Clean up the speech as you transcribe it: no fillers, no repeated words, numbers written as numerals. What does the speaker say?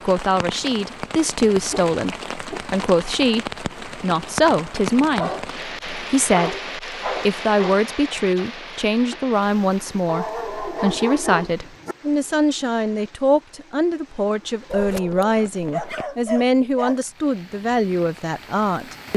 Quoth Al-Rashid, "This too is stolen." And quoth she, "Not so, 'tis mine." He said, "If thy words be true, change the rhyme once more." And she recited, "In the sunshine they talked under the porch of early rising, as men who understood the value of that art.